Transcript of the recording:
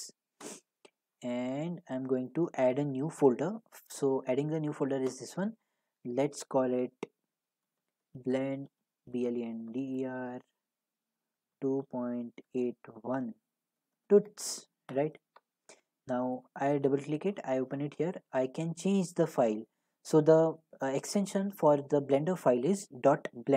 and I'm going to add a new folder. So adding the new folder is this one. Let's call it blend blender 2.81 tuts, right? Now I double click it, I open it here. I can change the file. So the extension for the Blender file is .blend.